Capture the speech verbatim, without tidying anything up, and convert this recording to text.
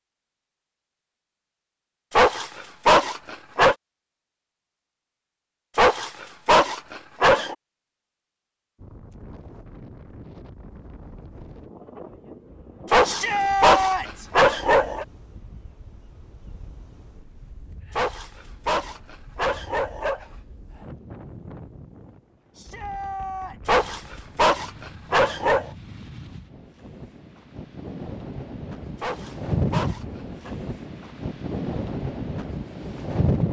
(no speech)